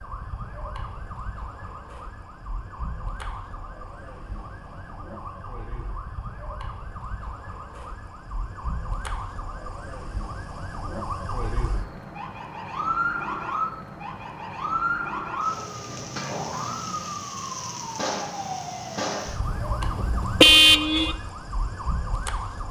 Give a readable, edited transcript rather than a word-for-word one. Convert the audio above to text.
(no speech)